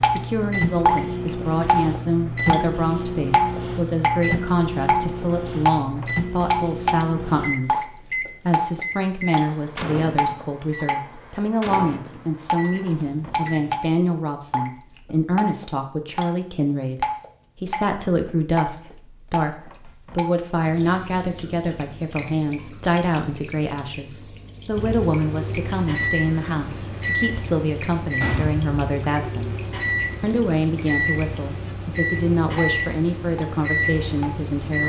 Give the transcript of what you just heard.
Secure and exultant, his broad, handsome, leather-bronzed face was as great a contrast to Philip's long, thoughtful, sallow countenance as his frank manner was to the other's cold reserve. Coming along it, and so meeting him, advanced Daniel Robson, in earnest talk with Charlie Kinraid. He sat till it grew dark. The wood fire, not gathered together by careful hands, died out into gray ashes. The widow woman was to come and stay in the house, to keep Sylvia company during her mother's absence. He turned away and began to whistle, as if he did not wish for any further conversation with his interrogator.